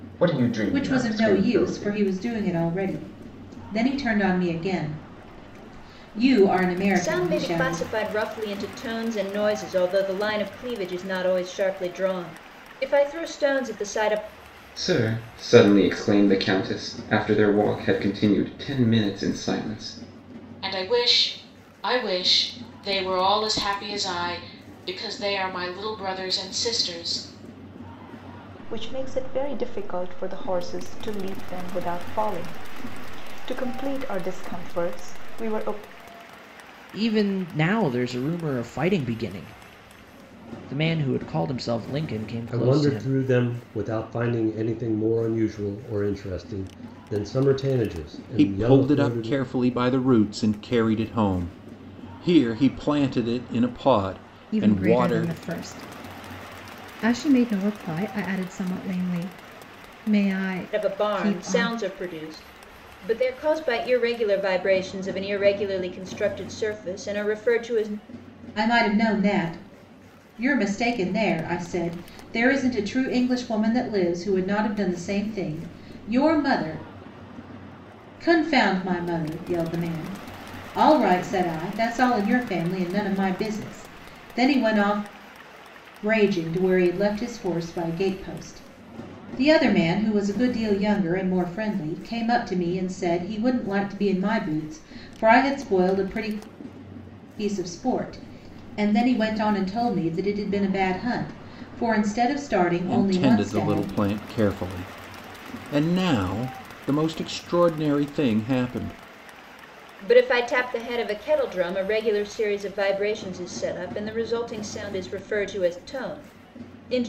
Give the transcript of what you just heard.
What are you dreaming of? Which was of no use, for he was doing it already. Then he turned on me again. You are an American, sound may be classified roughly into tones and noises, although the line of cleavage is not always sharply drawn. If I throw stones at the side of... Sir, suddenly exclaimed the Countess, after their walk had continued 10 minutes in silence. And I wish they were all as happy as I, because they are my little brothers and sisters. Which makes it very difficult for the horses to leap them without falling. To complete our discomforts, we were... Even now there's a rumor of fighting beginning. The man who had called himself Lincoln came close to him. I wandered through them without finding anything more unusual or interesting than summer tanagers. He pulled it up carefully by the roots and carried it home. Here he planted it in a pot and watered. Even greater than the first. As she made no reply, I added somewhat lamely, "May I?" Of a barn, sounds are produced, but they're caused by irregular vibrations of an irregularly constructed surface and are referred to as... I might have known that. You're mistaken there, I said. There isn't a true English woman that lives who would not have done the same thing. Your mother... Confound my mother, yelled the man. All right, said I. That's all in your family and none of my business. Then he went off raging to where he had left his horse by a gatepost. The other man, who was a good deal younger and more friendly, came up to me and said he wouldn't like to be in my boots, for I had spoiled a pretty piece of sport. And then he went on and told me that it had been a bad hunt, for instead of starting only one stag... Tended the little plant carefully. And now, the most extraordinary thing happened. But if I tap the head of a kettle drum, a regular series of vibrations is set up, and the resulting sound is referred to as tone. In